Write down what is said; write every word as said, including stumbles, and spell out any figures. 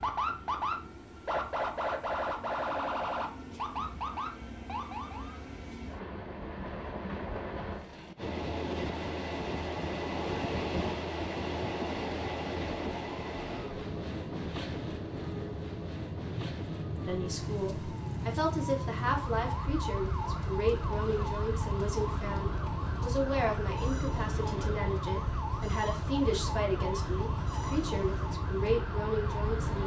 Any school. I felt as if the half-live creature with its great groaning joints and whizzing fan was aware of my incapacity to manage it, and had a fiendish spite against me, the creature with its great groaning joints and